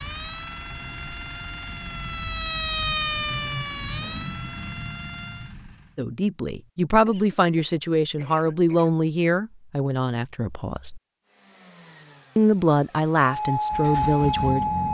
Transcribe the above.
So deeply. You probably find your situation horribly lonely here, I went on after a pause. In the blood, I laughed and strode villageward.